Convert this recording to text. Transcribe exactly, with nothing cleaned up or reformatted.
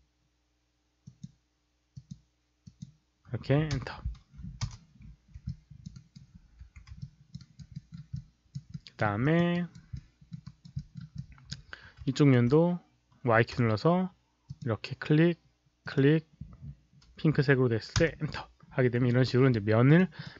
اوكي انتهى. 그 다음에 이쪽 면도 와이키 눌러서 이렇게 클릭 클릭 핑크색으로 됐을 때 엔터 하게 되면 이런 식으로 이제 면을